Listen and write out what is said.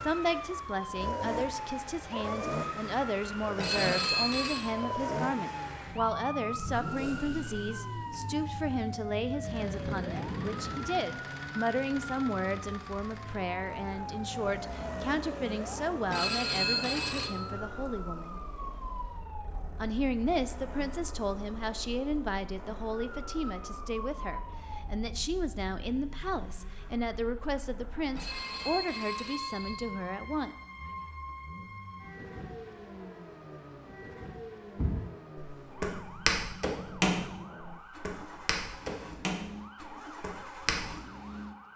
Some begged his blessing, others kissed his hand, and others, more reserved, only the hem of his garment, while others, suffering from disease, stooped for him to lay his hands upon them, which he did, muttering some words in form of prayer, and, in short, counterfeiting so well that everybody took him for the holy woman. On hearing this, the princess told him how she had invited the holy Fatima to stay with her, and that she was now in the palace, and at the request of the prince ordered her to be summoned to her at once.